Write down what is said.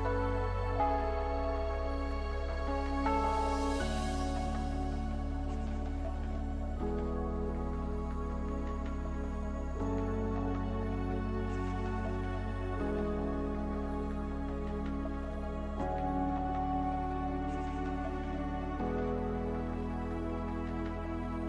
(no speech)